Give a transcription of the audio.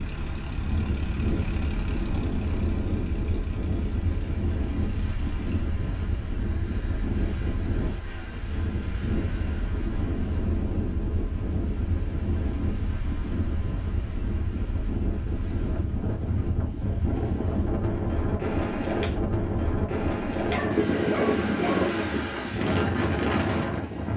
(no speech)